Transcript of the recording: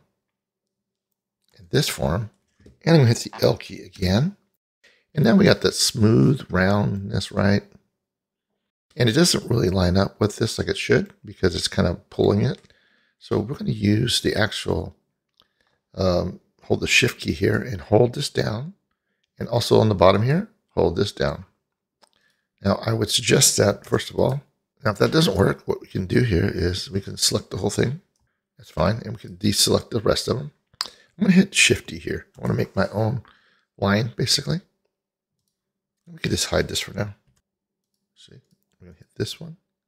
in this form. And I'm going to hit the L key again. And now we got that smooth roundness, right? And it doesn't really line up with this like it should because it's kind of pulling it. So we're going to use the actual, hold the shift key here and hold this down. And also on the bottom here, hold this down. Now I would suggest that, first of all, now if that doesn't work, what we can do here is we can select the whole thing. That's fine. And we can deselect the rest of them. I'm going to hit Shift-D here. I want to make my own line, basically. We can just hide this for now. See, I'm going to hit this one,